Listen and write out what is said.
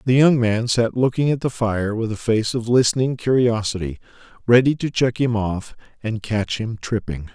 The young man sat looking at the fire with a face of listening curiosity, ready to check him off and catch him tripping.